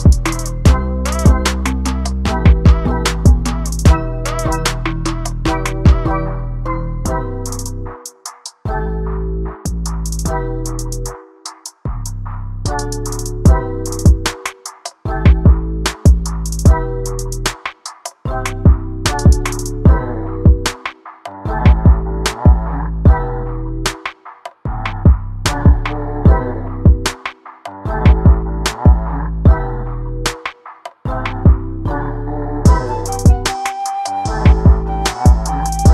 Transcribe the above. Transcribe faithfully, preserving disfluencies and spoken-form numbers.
(no speech)